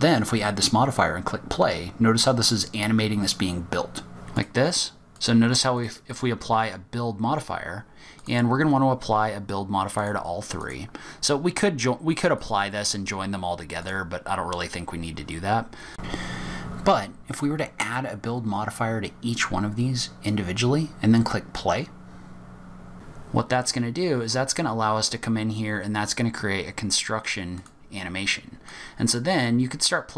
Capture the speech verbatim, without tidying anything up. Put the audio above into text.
Then if we add this modifier and click play, notice how this is animating this being built, like this. So notice how if, if we apply a build modifier, and we're going to want to apply a build modifier to all three. So we could jo we could apply this and join them all together, but I don't really think we need to do that. But if we were to add a build modifier to each one of these individually and then click play, what that's going to do is that's going to allow us to come in here and that's going to create a construction animation. And so then you could start